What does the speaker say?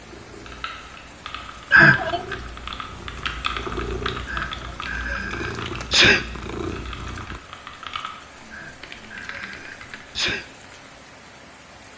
(no speech)